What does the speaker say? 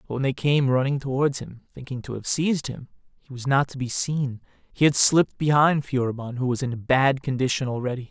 But when they came running towards him, thinking to have seized him, he was not to be seen. He had slipped behind Furibon, who was in bad condition already.